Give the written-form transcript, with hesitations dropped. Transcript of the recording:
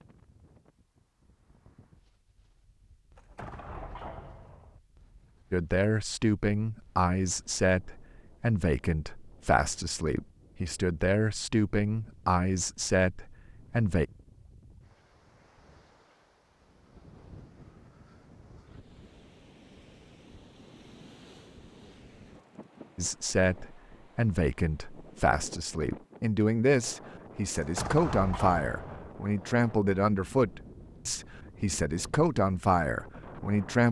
Stood there, stooping, eyes set and vacant, fast asleep. He stood there, stooping, eyes set and vacant. Set and vacant, fast asleep. In doing this, he set his coat on fire. When he trampled it underfoot, he set his coat on fire. When he trampled